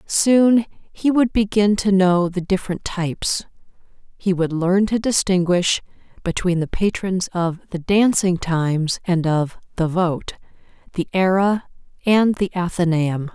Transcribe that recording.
Soon, he would begin to know the different types. He would learn to distinguish between the patrons of the dancing times and of the vote, the era and the Athenaeum.